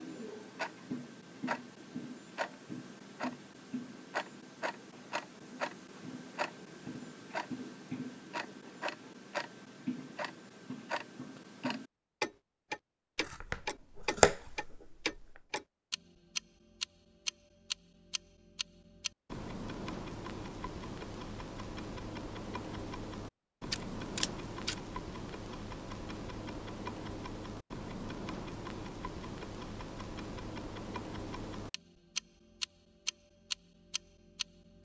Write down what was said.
(no speech)